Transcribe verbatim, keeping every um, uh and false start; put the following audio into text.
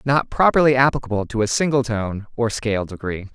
not properly applicable to a single tone or scale degree.